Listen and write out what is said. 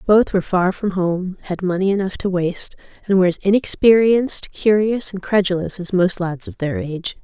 Both were far from home, had money enough to waste, and were as inexperienced, curious, and credulous as most lads of their age.